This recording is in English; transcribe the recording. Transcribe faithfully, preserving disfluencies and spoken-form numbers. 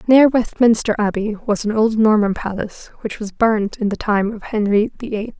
Near Westminster Abbey was an old Norman palace which was burnt in the time of Henry the eighth.